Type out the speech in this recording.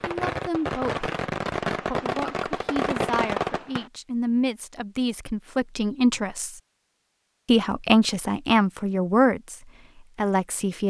Let them both. But what could he desire for each in the midst of these conflicting interests? See how anxious I am for your words, Alexey Feodorovic.